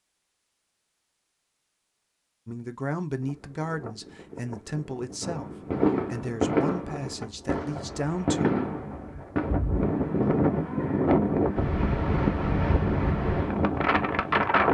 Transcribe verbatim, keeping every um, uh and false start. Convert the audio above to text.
The ground beneath the gardens and the temple itself, and there's one passage that leads down to